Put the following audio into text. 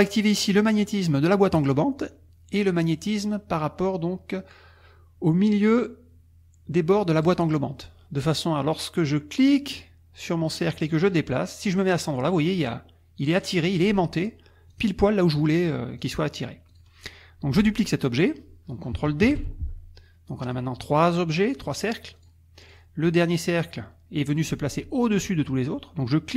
Activer ici le magnétisme de la boîte englobante et le magnétisme par rapport donc au milieu des bords de la boîte englobante. De façon à lorsque je clique sur mon cercle et que je déplace, si je me mets à cet endroit-là, vous voyez, il est attiré, il est aimanté, pile poil là où je voulais qu'il soit attiré. Donc je duplique cet objet, donc CTRL D, donc on a maintenant 3 objets, 3 cercles. Le dernier cercle est venu se placer au-dessus de tous les autres, donc je clique